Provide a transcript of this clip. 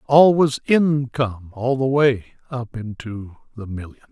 all was income all the way up into the millions.